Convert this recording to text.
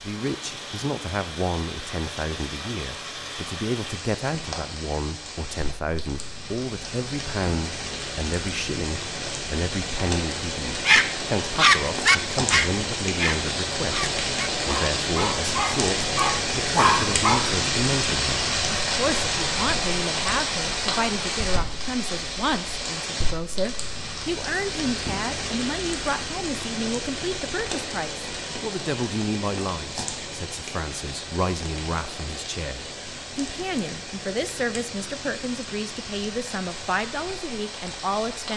To be rich is not to have 1 or 10,000 a year, but to be able to get out of that 1 or 10,000 all that every pound and every shilling and every penny will give you. Count Hakaroth had come to him at Lady Anger's request, and therefore, as he thought, the Count should have been first to mention her. Of course, if you want her, you may have her, provided you get her off the premises at once, answered the grocer. You earned him, Tad, and the money you brought home this evening will complete the purchase price. What the devil do you mean by lies? Said Sir Francis, rising in wrath from his chair. Companion, and for this service Mr. Perkins agrees to pay you the sum of $5 a week and all expenses